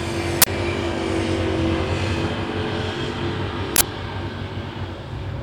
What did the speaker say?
(no speech)